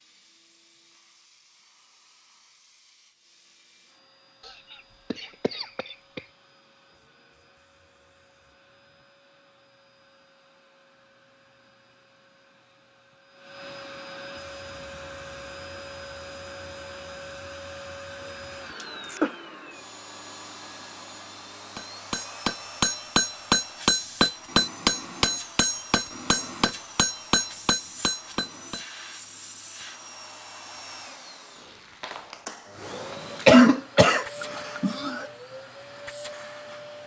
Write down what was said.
(no speech)